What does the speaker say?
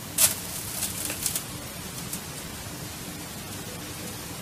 (no speech)